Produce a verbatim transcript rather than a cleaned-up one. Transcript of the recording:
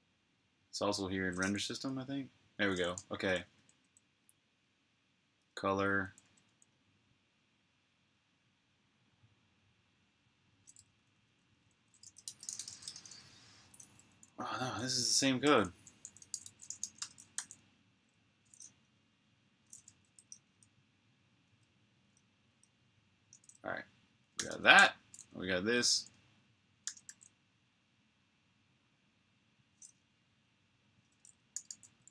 It's also here in render system, I think. There we go. Okay. Color. Oh no, this is the same code. Alright, we got that, we got this.